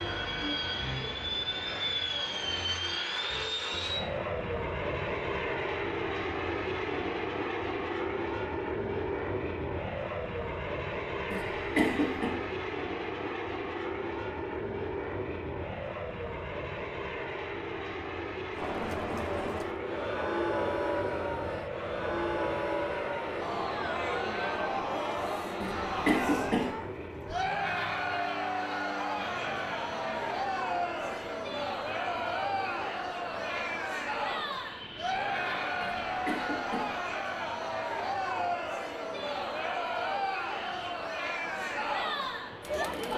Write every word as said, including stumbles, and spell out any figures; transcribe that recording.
(no speech)